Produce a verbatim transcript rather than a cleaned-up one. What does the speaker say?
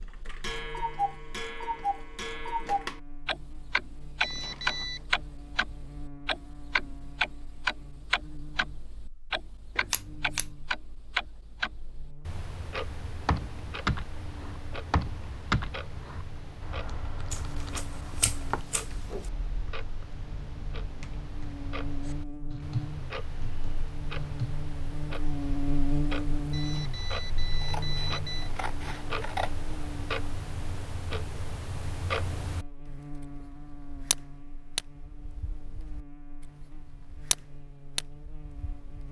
(no speech)